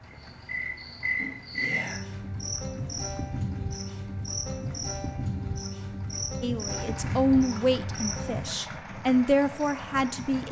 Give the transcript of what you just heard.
Yeah. Daily its own weight in fish, and therefore had to be